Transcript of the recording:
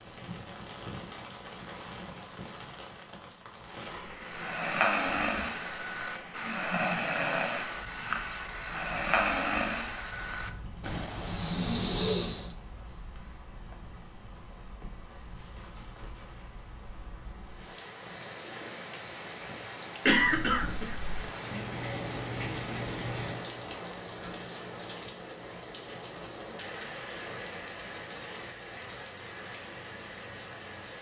(no speech)